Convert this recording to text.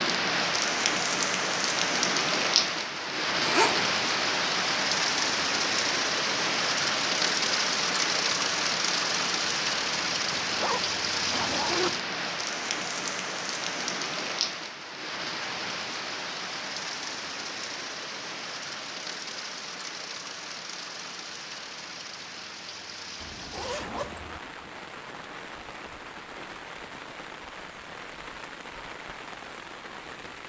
(no speech)